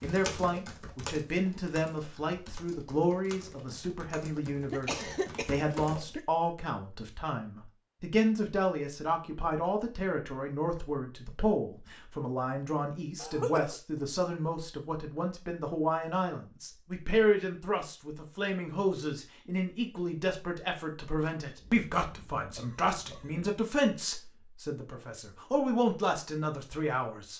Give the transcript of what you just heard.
In their flight, which had been to them a flight through the glories of a super heavenly universe, they had lost all count of time. The Gens of Dalis had occupied all the territory northward to the Pole, from a line drawn east and west through the southernmost of what had once been the Hawaiian Islands. We parried and thrust with the flaming hoses in an equally desperate effort to prevent it. "We've got to find some drastic means of defense," said the Professor, "or we won't last another 3 hours."